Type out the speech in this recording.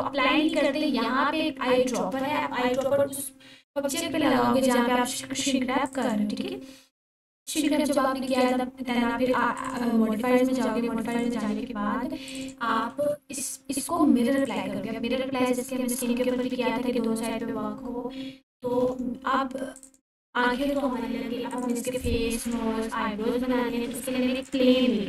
Apply करते हैं यहाँ पे एक आई ड्रॉपर है, आप आई ड्रॉपर उस ऑब्जेक्ट पे लगाओगे जहाँ पे आप श्रिंक रैप कर रहे हो, ठीक है। श्रिंक रैप जब आपने किया था देन आप फिर मॉडिफायर में जाओगे। मॉडिफायर में जाने के बाद आप इसको मिरर अप्लाई करोगे। मिरर अप्लाई जैसे हमने स्किन के ऊपर किया था कि दोनों साइड पे वर्क हो, तो आप आंखें तो हमारी लगी, अब हम इसके फेस, नोज, आईब्रोज बनाने हैं, उसके लिए मैंने क्ले ली